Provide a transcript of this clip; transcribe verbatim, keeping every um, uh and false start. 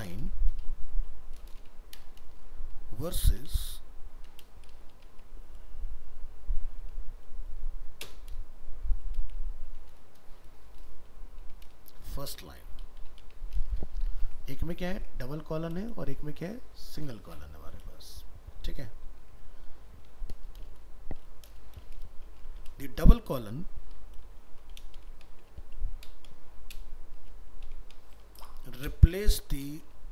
nine versus first line. एक में क्या है, डबल कॉलन है और एक में क्या है, सिंगल कॉलन है हमारे पास, ठीक है। The double colon replace the